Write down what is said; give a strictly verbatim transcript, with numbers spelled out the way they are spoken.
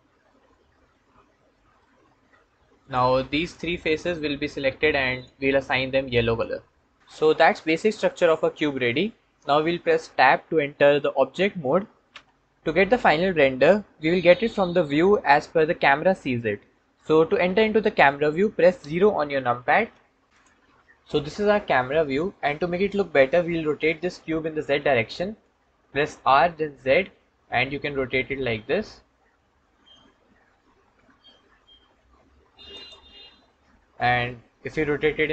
Now these three faces will be selected and we'll assign them yellow color. So that's basic structure of a cube ready. Now we'll press tab to enter the object mode. To get the final render, we will get it from the view as per the camera sees it. So to enter into the camera view, press zero on your numpad. So this is our camera view, and to make it look better, we'll rotate this cube in the Z direction. Press R then Z, and you can rotate it like this. And if you rotate it